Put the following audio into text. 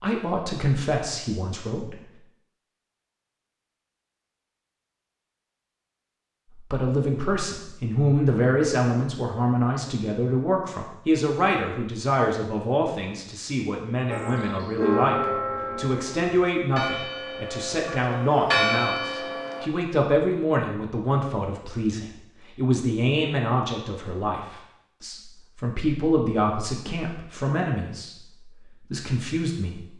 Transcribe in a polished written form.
"I ought to confess," he once wrote, "but a living person, in whom the various elements were harmonized together to work from." He is a writer who desires above all things to see what men and women are really like, to extenuate nothing, and to set down naught in malice. He waked up every morning with the one thought of pleasing. It was the aim and object of her life. From people of the opposite camp, from enemies. This confused me.